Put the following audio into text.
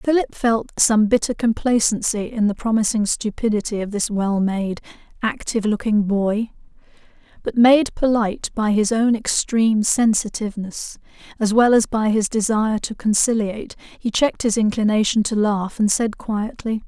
Philip felt some bitter complacency in the promising stupidity of this well-made, active-looking boy, but made polite by his own extreme sensitiveness, as well as by his desire to conciliate, he checked his inclination to laugh and said quietly,